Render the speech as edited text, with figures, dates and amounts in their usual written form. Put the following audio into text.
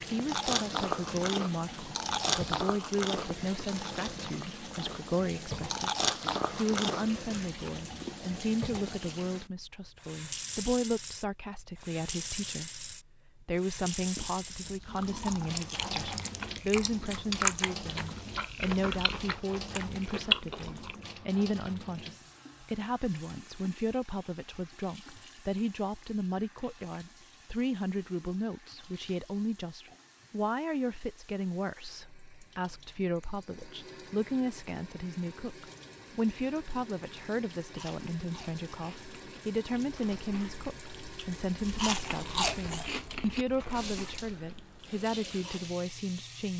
He was brought up by Grigori Markov, but the boy grew up with no sense of gratitude, as Grigori expressed it. He was an unfriendly boy, and seemed to look at the world mistrustfully. The boy looked sarcastically at his teacher. There was something positively condescending in his expression. Those impressions are dear to him, and no doubt he hoards them imperceptibly, and even unconsciously. It happened once, when Fyodor Pavlovitch was drunk, that he dropped in the muddy courtyard 300-rouble notes, which he had only just received. "Why are your fits getting worse?" asked Fyodor Pavlovitch, looking askance at his new cook. When Fyodor Pavlovitch heard of this development in Sventchukov, he determined to make him his cook, and sent him to Moscow to be trained. When Fyodor Pavlovitch heard of it, his attitude to the boy seemed changed.